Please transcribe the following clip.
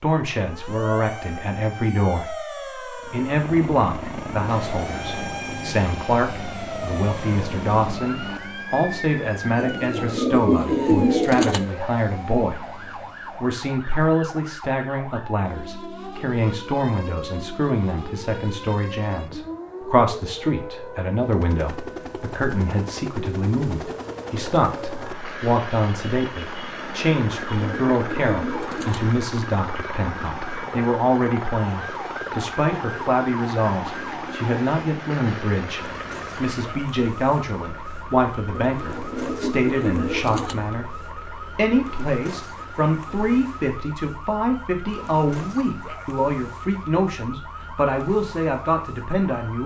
Storm sheds were erected at every door. In every block the householders, Sam Clark, the wealthy Mr. Dawson, all save asthmatic Ezra Stoba, who extravagantly hired a boy, were seen perilously staggering up ladders, carrying storm windows and screwing them to second-story jambs. Across the street, at another window, a curtain had secretively moved. He stopped, walked on sedately, changed from the girl Carol into Mrs. Dr. Kennicott. They were already playing. Despite her flabby resolves, she had not yet learned bridge. Mrs. B.J. Gougerling, wife of the banker, stated in a shocked manner, "Any place from $3.50 to $5.50 a week. Through all your freak notions, but I will say I've got to depend on you.